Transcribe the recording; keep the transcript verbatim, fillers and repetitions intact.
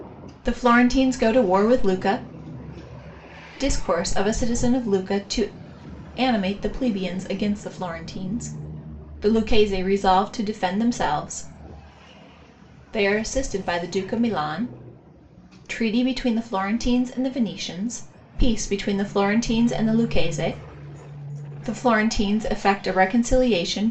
The Florentines go to war with Lucca. Discourse of a citizen of Lucca to animate the plebeians against the Florentines. The Lucchese resolve to defend themselves. They are assisted by the Duke of Milan. Treaty between the Florentines and the Venetians. Peace between the Florentines and the Lucchese. The Florentines effect a reconciliation